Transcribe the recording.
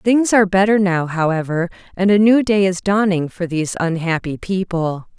Things are better now, however, and a new day is dawning for these unhappy people.